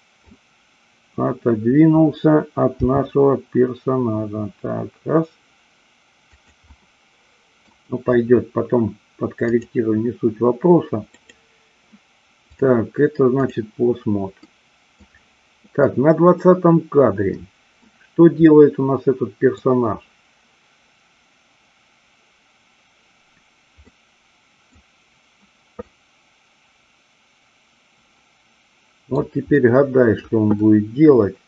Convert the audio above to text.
отодвинулся от нашего персонажа. Так, раз. Ну, пойдет потом подкорректирую, не суть вопроса. Так, это значит POS-мод. Так, на 20-м кадре. Что делает у нас этот персонаж? Вот теперь гадай, что он будет делать.